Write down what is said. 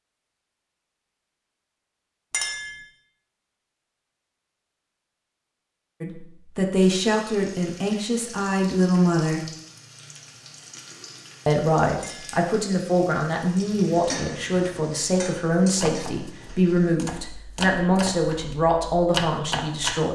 that they sheltered an anxious-eyed little mother. Right, I put in the foreground that Mimi Watson should, for the sake of her own safety, be removed, and that the monster which had wrought all the harm should be destroyed.